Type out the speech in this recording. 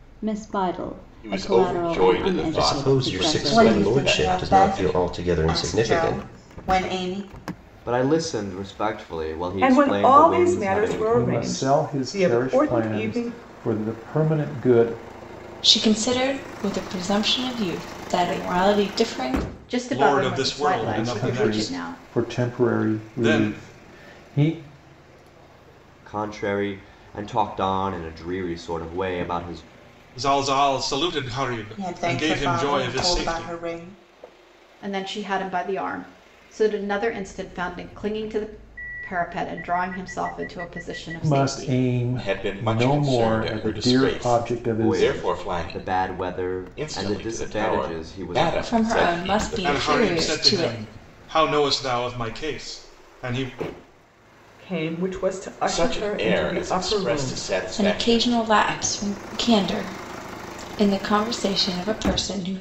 Miss Bidle, he was overjoyed at the thought. Suppose your 6-foot lordship does not feel altogether insignificant. When Amy. But I listened respectfully while he explained when all these matters were arranged. He must sell his cherished plans for the permanent good. She considered, with the presumption of youth, that a morality differing, just about Lord of this world, now. For temporary relief. He contrary and talked on in a dreary sort of way about his. Zalzal saluted Harib and gave him joy of his safety. And then she had him by the arm, so that another instant found him clinging to the parapet and drawing himself into a position of must safety. Aim had been much no more at the dear object of his therefore flagged the bad weather and the disadvantages he was from her own must be inferior to it. How knowest thou of my case? And he came, which was to usher her into the upper room. An occasional lapse from candor in the conversation of a person who